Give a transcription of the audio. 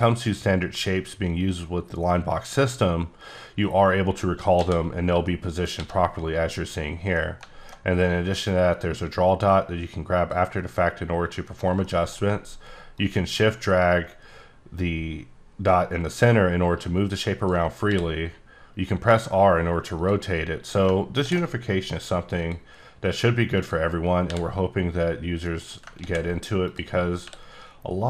comes to standard shapes being used with the line box system, you are able to recall them and they'll be positioned properly as you're seeing here. And then in addition to that, there's a draw dot that you can grab after the fact in order to perform adjustments. You can shift drag the dot in the center in order to move the shape around freely. You can press R in order to rotate it. So this unification is something that should be good for everyone, and we're hoping that users get into it because a lot